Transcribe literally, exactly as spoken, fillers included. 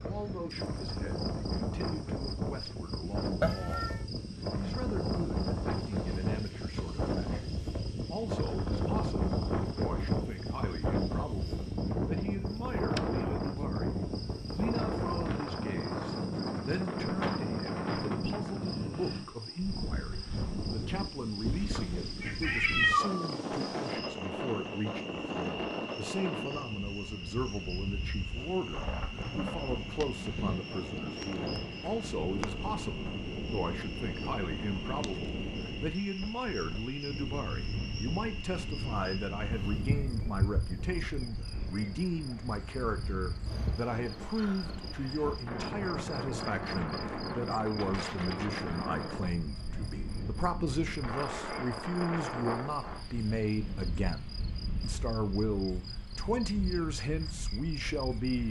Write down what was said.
Although shot his head, he continued to move westward along the wall. He's rather good at thinking in an amateur sort of fashion. Also, it's possible, though I should think highly improbable, that he admired Lena Duvari. Lena followed his gaze, then turned to him with a puzzled look of inquiry. The chaplain releasing it, it was consumed to ashes before it reached the floor. The same phenomena was observable in the chief warder, who followed close upon the prisoner's heels. Also, it is possible, though I should think highly improbable, that he admired Lena Duvari. You might testify that I had regained my reputation, redeemed my character, that I had proved to your entire satisfaction that I was the magician I claimed to be. The proposition thus refused will not be made again. Star will, twenty years hence we shall be